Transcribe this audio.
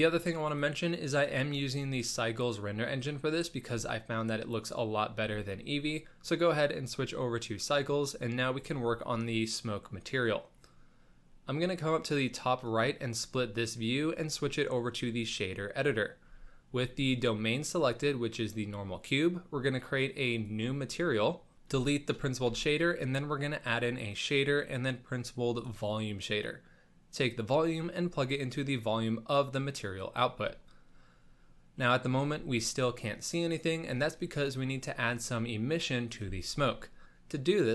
The other thing I want to mention is I am using the Cygoals render engine for this because I found that it looks a lot better than Eevee. So go ahead and switch over to Cygoals, and now we can work on the smoke material. I'm going to come up to the top right and split this view and switch it over to the shader editor. With the domain selected, which is the normal cube, we're going to create a new material, delete the principled shader, and then we're going to add in a shader and then principled volume shader. Take the volume and plug it into the volume of the material output. Now at the moment we still can't see anything, and that's because we need to add some emission to the smoke. To do this,